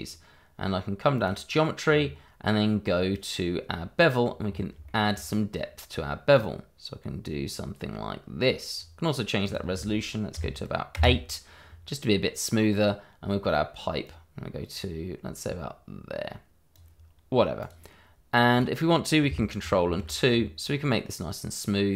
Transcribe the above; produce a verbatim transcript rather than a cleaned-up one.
And I can come down to geometry and then go to our bevel, and we can add some depth to our bevel. So I can do something like this. I can also change that resolution. Let's go to about eight, just to be a bit smoother. And we've got our pipe. I'm gonna go to, let's say about there, whatever. And if we want to, we can control and two, so we can make this nice and smooth.